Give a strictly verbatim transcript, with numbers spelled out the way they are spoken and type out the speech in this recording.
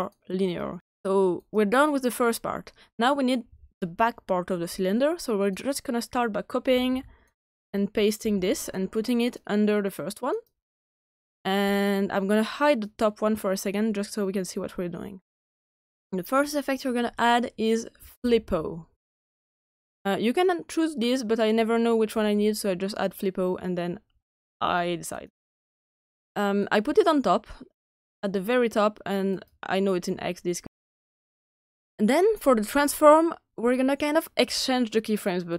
linear. So we're done with the first part. Now we need the back part of the cylinder, so we're just gonna start by copying and pasting this and putting it under the first one. And I'm gonna hide the top one for a second just so we can see what we're doing. The first effect we're gonna add is Flippo. Uh, you can choose this, but I never know which one I need, so I just add Flippo and then I decide. Um, I put it on top, at the very top, and I know it's in X disk. And then for the transform, we're gonna kind of exchange the keyframes, but